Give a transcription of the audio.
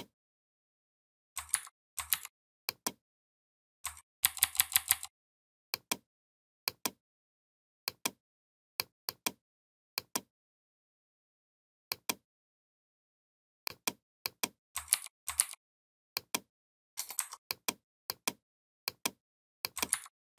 (no speech)